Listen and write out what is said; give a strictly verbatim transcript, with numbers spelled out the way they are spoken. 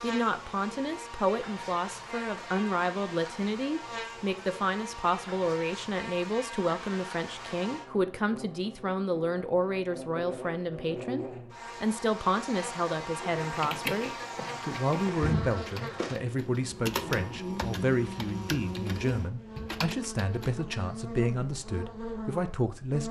Did not Pontanus, poet and philosopher of unrivaled Latinity, make the finest possible oration at Naples to welcome the French king, who had come to dethrone the learned orator's royal friend and patron? And still Pontanus held up his head and prospered. But while we were in Belgium, where everybody spoke French, or very few indeed knew German, I should stand a better chance of being understood if I talked less